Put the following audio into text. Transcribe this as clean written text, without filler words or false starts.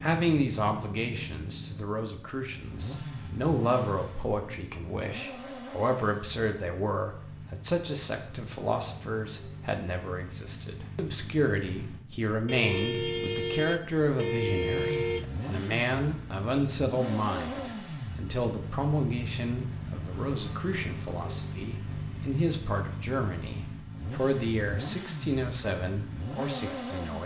Having these obligations to the Rosicrucians, no lover of poetry can wish, however absurd they were, that such a sect of philosophers had never existed. In obscurity he remained, with the character of a visionary, and a man of unsettled mind, until the promulgation of the Rosicrucian philosophy in his part of Germany, toward the year 1607 or 1608.